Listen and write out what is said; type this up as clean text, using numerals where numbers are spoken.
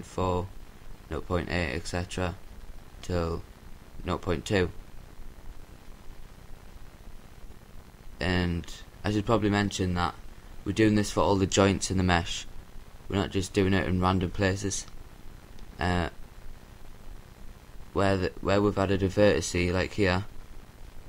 0.4, 0.8, etc. till 0.2. And I should probably mention that we're doing this for all the joints in the mesh. We're not just doing it in random places. Where we've added a vertice, like here,